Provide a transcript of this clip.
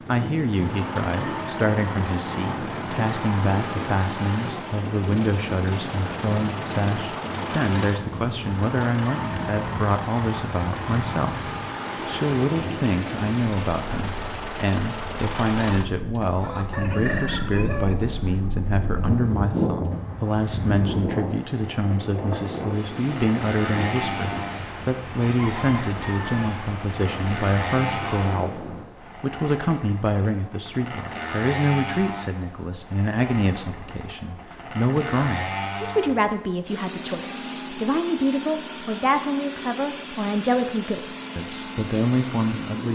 "I hear you," he cried, starting from his seat, casting back the fastenings of the window shutters and throwing the sash. "Then there's the question whether I mightn't have brought all this about myself. She'll little think I know about her, and, if I manage it well, I can break her spirit by this means and have her under my thumb." The last mentioned tribute to the charms of Mrs. Sliderskew being uttered in a whisper, that lady assented to the general proposition by a harsh growl, which was accompanied by a ring at the street door. "There is no retreat," said Nicholas, in an agony of supplication. "No withdrawing." "Which would you rather be if you had the choice? Divinely beautiful, or dazzlingly clever, or angelically good?" But they only formed ugly